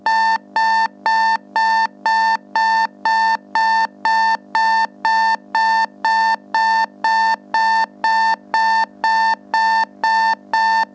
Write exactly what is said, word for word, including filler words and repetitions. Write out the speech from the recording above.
(no speech)